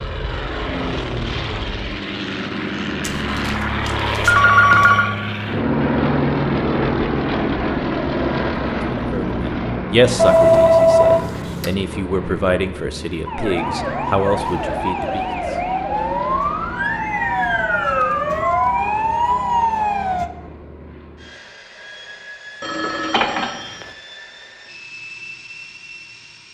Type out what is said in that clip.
Yes, Socrates, he said. And if you were providing for a city of pigs, how else would you feed the beasts?